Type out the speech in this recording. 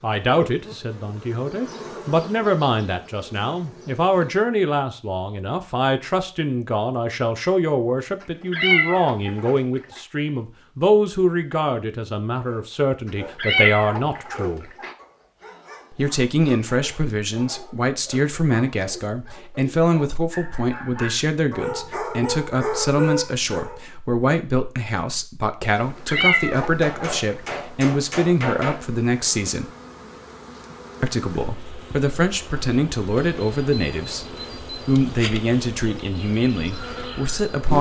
"I doubt it," said Don Quixote, "but never mind that just now. If our journey lasts long enough, I trust in God I shall show your worship that you do wrong in going with the stream of those who regard it as a matter of certainty that they are not true." Here taking in fresh provisions, White steered for Madagascar, and fell in with Hopeful Point where they shared their goods, and took up settlements ashore, where White built a house, bought cattle, took off the upper deck of ship, and was fitting her up for the next season. Practicable, for the French pretending to lord it over the natives, whom they began to treat inhumanely, were set upon